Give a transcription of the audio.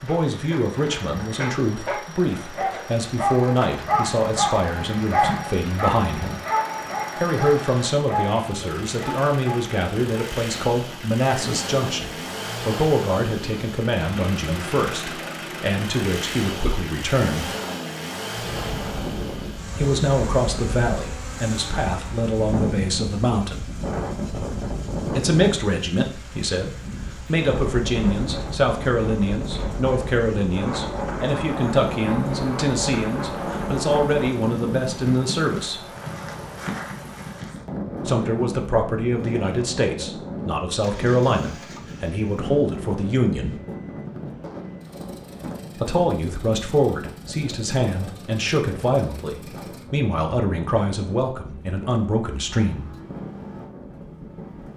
The boy's view of Richmond was in truth brief, as before night he saw its spires and roofs fading behind him. Harry heard from some of the officers that the army was gathered at a place called Manassas Junction, where Beauregard had taken command on June 1st, and to which he would quickly return. He was now across the valley, and his path led along the base of the mountain. "It's a mixed regiment," he said, "made up of Virginians, South Carolinians, North Carolinians, and a few Kentuckians and Tennesseans, but it's already one of the best in the service." Sumter was the property of the United States, not of South Carolina, and he would hold it for the Union. A tall youth rushed forward, seized his hand, and shook it violently, meanwhile uttering cries of welcome in an unbroken stream.